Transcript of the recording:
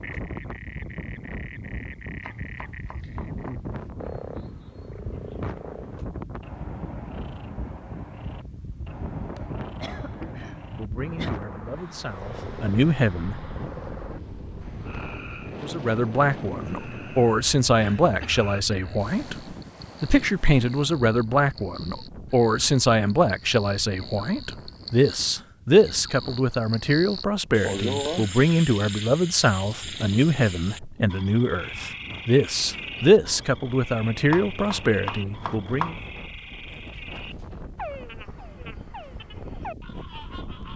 will bring into our beloved South a new heaven. It was a rather black one, or since I am black, shall I say white? The picture painted was a rather black one, or since I am black, shall I say white? This, coupled with our material prosperity, will bring into our beloved South a new heaven and a new earth. This, coupled with our material prosperity, will bring...